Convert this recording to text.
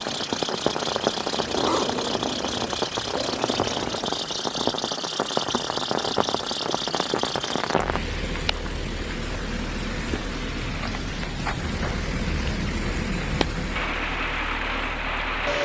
(no speech)